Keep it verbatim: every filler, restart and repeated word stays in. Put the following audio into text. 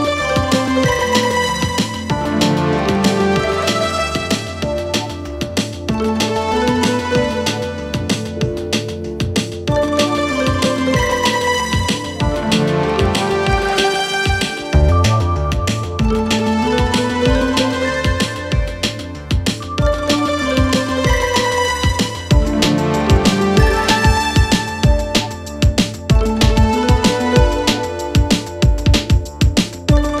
(no speech)